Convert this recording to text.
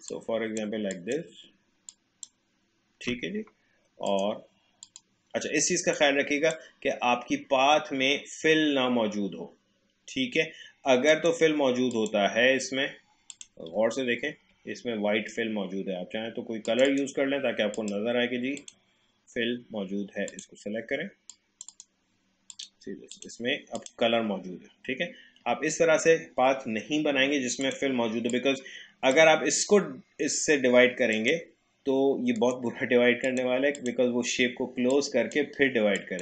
So for example like this, ठीक है जी। और अच्छा, इस चीज़ का ख्याल रखिएगा कि आपकी पाथ में फिल ना मौजूद हो, ठीक है। अगर तो फिल मौजूद होता है, इसमें गौर से देखें, इसमें वाइट फिल मौजूद है, आप चाहें तो कोई कलर यूज़ कर लें ताकि आपको नज़र आए कि जी फिल मौजूद है। इसको सेलेक्ट करें, इसमें अब कलर मौजूद है, ठीक है। आप इस तरह से पाथ नहीं बनाएंगे जिसमें फिल मौजूद है, बिकॉज अगर आप इसको इससे डिवाइड करेंगे तो ये बहुत बुरा डिवाइड करने वाला है, बिकॉज वो शेप को क्लोज करके फिर डिवाइड करें।